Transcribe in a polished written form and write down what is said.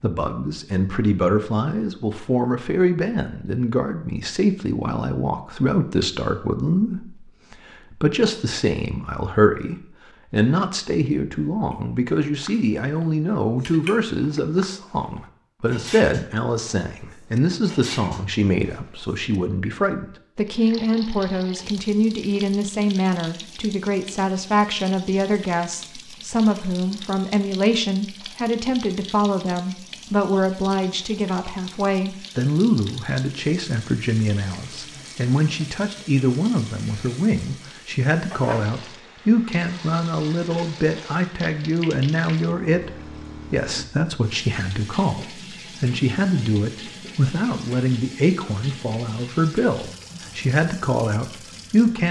The bugs and pretty butterflies will form a fairy band and guard me safely while I walk throughout this dark woodland. But just the same, I'll hurry, and not stay here too long, because you see I only know 2 verses of this song. But instead, Alice sang, and this is the song she made up so she wouldn't be frightened. The king and Porthos continued to eat in the same manner, to the great satisfaction of the other guests, some of whom, from emulation, had attempted to follow them, but were obliged to give up halfway. Then Lulu had to chase after Jimmy and Alice, and when she touched either one of them with her wing, she had to call out, "You can't run a little bit, I tagged you and now you're it." Yes, that's what she had to call, and she had to do it without letting the acorn fall out of her bill. She had to call out, "You can't